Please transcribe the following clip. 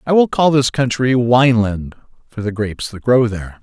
I will call this country Wineland for the grapes that grow there.